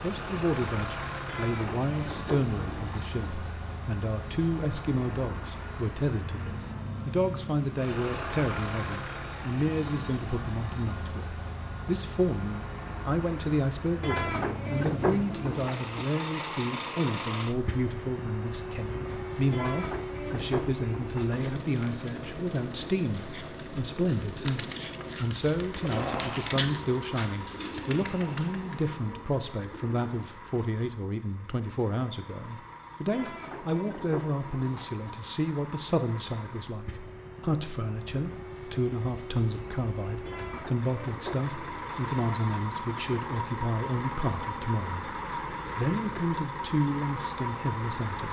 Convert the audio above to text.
Close to the water's edge lay the wide sternwork of the ship, and our 2 Eskimo dogs were tethered to this. The dogs find the day work terribly heavy, and Meares is going to put them on to night work. This forenoon I went to the Iceberg Wall and agreed that I had rarely seen anything more beautiful than this cave. Meanwhile, the ship is able to lay out the ice edge without steam, a splendid scene. And so tonight, with the sun still shining, we look on a very different prospect from that of 48 or even 24 hours ago. Today I walked over our peninsula to see what the southern side was like. Hut furniture, 2.5 tons of carbide, some Bartlett stuff, and some odds and ends which should occupy only part of tomorrow. Then we come to the 2 last and heaviest items.